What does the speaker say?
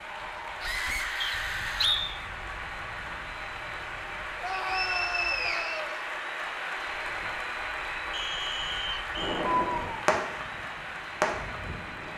(no speech)